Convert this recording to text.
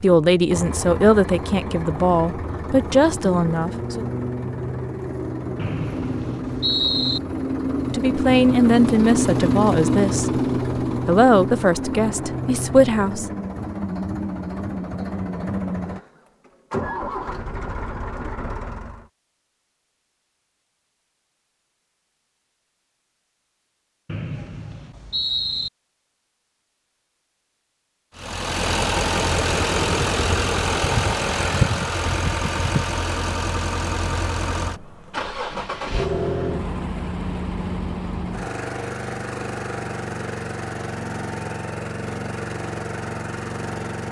The old lady isn't so ill that they can't give the ball, but just ill enough to be playing and then to miss such a ball as this. Hello, the first guest, Miss Woodhouse.